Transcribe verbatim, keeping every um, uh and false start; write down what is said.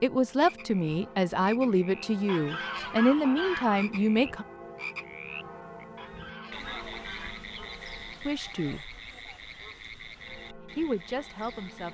It was left to me, as I will leave it to you. And in the meantime, you may wish to. He would just help himself